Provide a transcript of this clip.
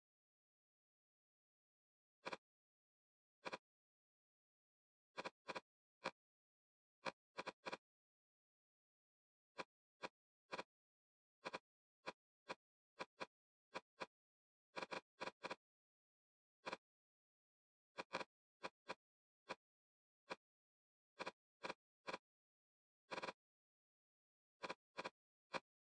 (no speech)